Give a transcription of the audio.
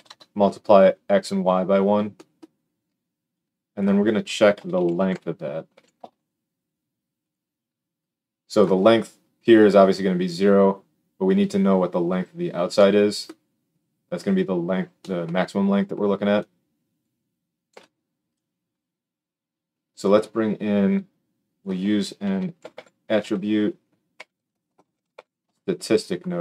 multiply x and y by 1. And then we're going to check the length of that. So the length here is obviously going to be 0, but we need to know what the length of the outside is. That's going to be the length, the maximum length that we're looking at. So let's bring in, we'll use an attribute statistic node.